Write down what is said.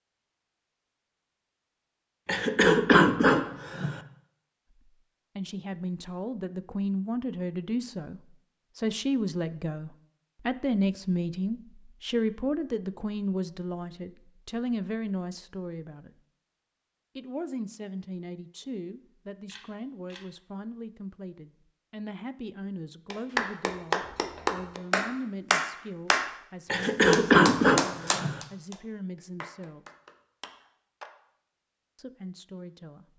And she had been told that the Queen wanted her to do so, so she was let go. At their next meeting, she reported that the Queen was delighted, telling a very nice story about it. It was in 1782 that this grand work was finally completed, and the happy owners gloated with delight over a monument of skill as as the pyramids themselves. And storyteller.